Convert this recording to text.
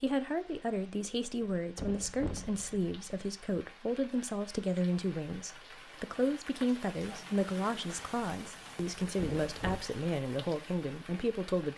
He had hardly uttered these hasty words when the skirts and sleeves of his coat folded themselves together into wings. The clothes became feathers, and the galoshes claws. He was considered the most absent man in the whole kingdom, and people told the